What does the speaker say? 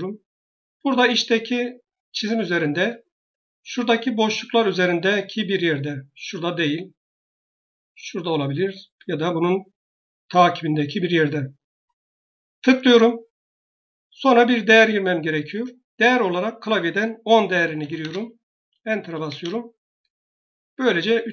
Burada içteki çizim üzerinde, şuradaki boşluklar üzerindeki bir yerde, şurada değil, şurada olabilir ya da bunun takibindeki bir yerde. Tıklıyorum. Sonra bir değer girmem gerekiyor. Değer olarak klavyeden 10 değerini giriyorum. Enter'a basıyorum. Böylece